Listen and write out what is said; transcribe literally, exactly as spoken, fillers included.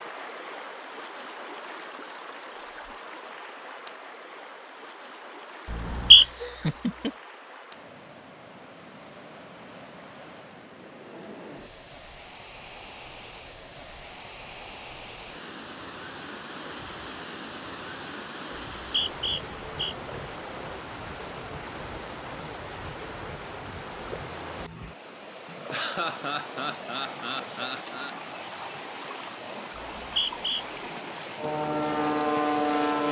(no speech)